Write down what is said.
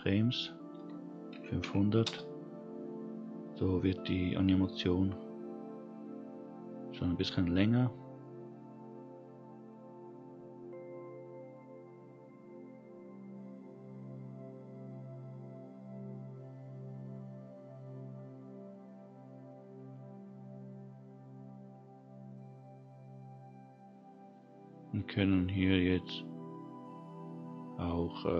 Frames 500. So wird die Animation schon ein bisschen länger. Wir können hier jetzt auch